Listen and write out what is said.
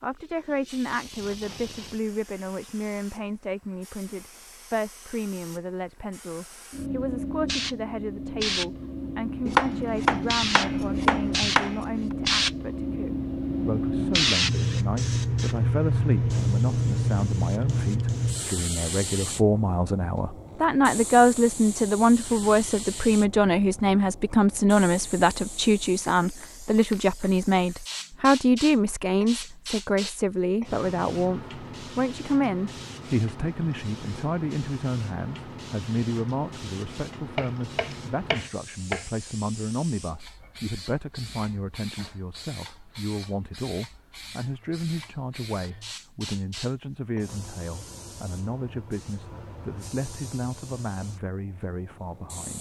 After decorating the actor with a bit of blue ribbon on which Miriam painstakingly printed First Premium with a lead pencil, he was escorted to the head of the table and congratulated roundly upon being able not only to act but to cook. The road was so lonely tonight that I fell asleep to the monotonous sound of my own feet during their regular 4 miles an hour. That night the girls listened to the wonderful voice of the prima donna whose name has become synonymous with that of Choo-Choo-san, the little Japanese maid. "How do you do, Miss Gaines?" said Grace civilly, but without warmth. "Won't you come in?" He has taken the sheet entirely into his own hands, has merely remarked with a respectful firmness that instruction would place them under an omnibus. You had better confine your attention to yourself, you will want it all, and has driven his charge away with an intelligence of ears and tail, and a knowledge of business that has left his lout of a man very, very far behind.